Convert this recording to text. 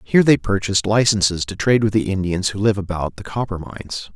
Here they purchased licenses to trade with the Indians who live about the copper mines.